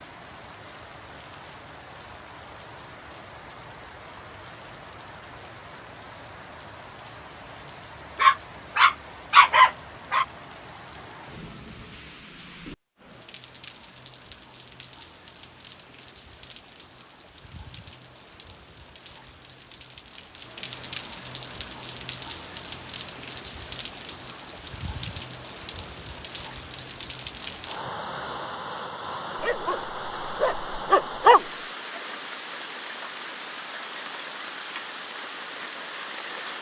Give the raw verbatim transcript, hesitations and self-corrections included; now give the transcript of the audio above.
(no speech)